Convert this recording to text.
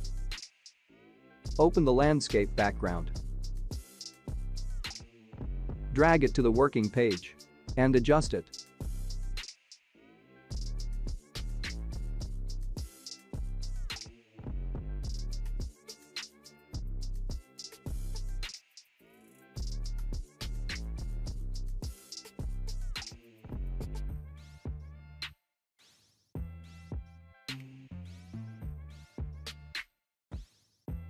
Open the landscape background. Drag it to the working page and adjust it.